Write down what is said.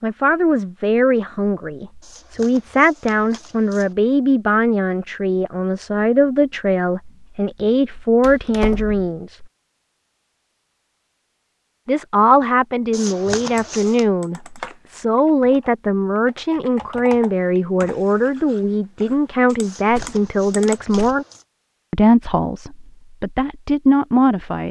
My father was very hungry, so he sat down under a baby banyan tree on the side of the trail and ate 4 tangerines. This all happened in the late afternoon, so late that the merchant in Cranberry who had ordered the wheat didn't count his bets until the next morning. Dance halls, but that did not modify